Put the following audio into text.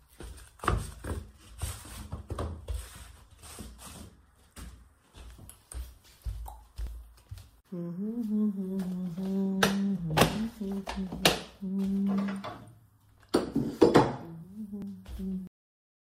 (no speech)